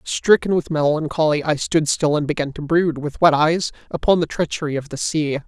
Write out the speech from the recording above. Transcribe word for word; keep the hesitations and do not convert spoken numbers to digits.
Stricken with melancholy, I stood still and began to brood, with wet eyes, upon the treachery of the sea.